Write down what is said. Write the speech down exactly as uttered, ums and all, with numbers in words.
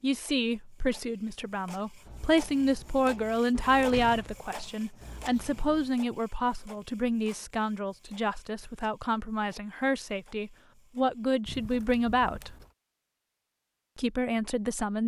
You see, pursued Mister Brownlow, placing this poor girl entirely out of the question, and supposing it were possible to bring these scoundrels to justice without compromising her safety, what good should we bring about? Keeper answered the summons